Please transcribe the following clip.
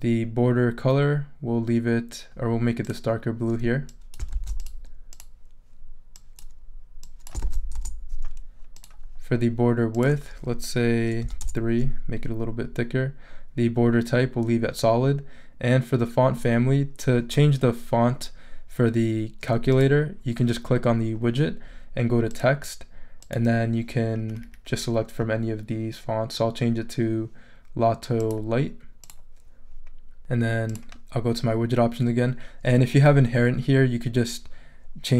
The border color, we'll leave it, or we'll make it this darker blue here. For the border width, let's say 3, make it a little bit thicker. The border type we'll leave at solid. And for the font family, to change the font for the calculator, you can just click on the widget and go to text, and then you can just select from any of these fonts. So I'll change it to Lotto Light. And then I'll go to my widget options again. And if you have inherent here, you could just change